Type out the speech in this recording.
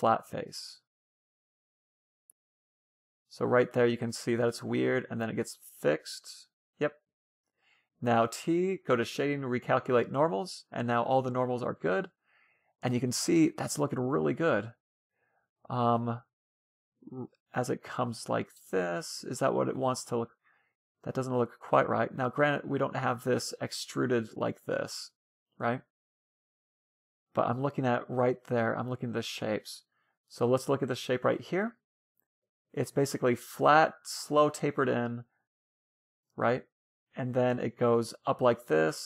flat face. So right there you can see that it's weird, and then it gets fixed. Yep. Now T, go to shading, recalculate normals, and now all the normals are good. And you can see that's looking really good. As it comes like this, is that what it wants to look? That doesn't look quite right. Now granted, we don't have this extruded like this, right? But I'm looking at right there, I'm looking at the shapes. So let's look at the shape right here. It's basically flat, slow tapered in, right? And then it goes up like this,